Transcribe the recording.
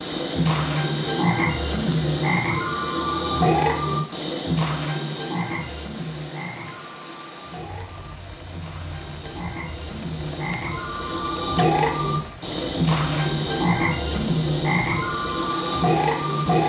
(no speech)